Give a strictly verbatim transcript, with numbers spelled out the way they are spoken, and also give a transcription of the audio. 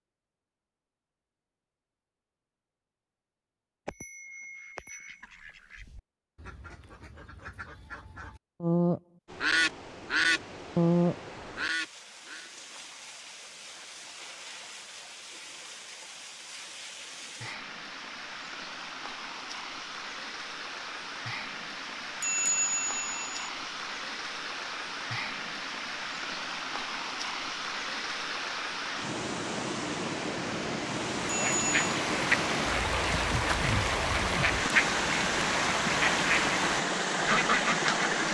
(no speech)